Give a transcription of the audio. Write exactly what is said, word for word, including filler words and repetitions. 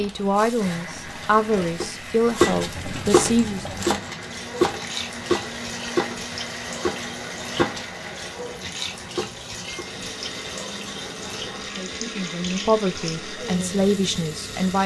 to idleness, avarice, ill health, lasciviousness. Poverty and slavishness, and by